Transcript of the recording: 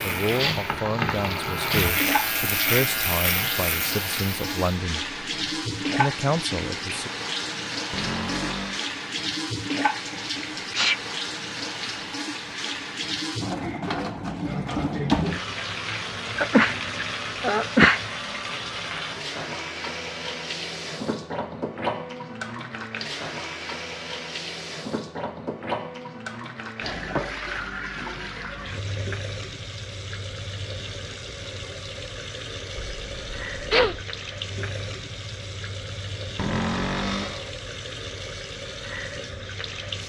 The roar of foreign guns was heard for the first time by the citizens of London. In the council of the